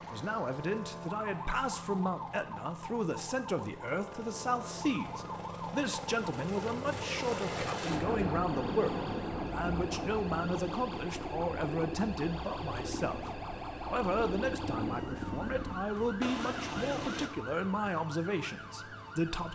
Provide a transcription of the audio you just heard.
It was now evident that I had passed from Mount Etna through the center of the earth to the South Seas. This, gentlemen, was a much shorter cut than going round the world, a plan which no man has accomplished or ever attempted but myself. However, the next time I perform it, I will be much more particular in my observations. The top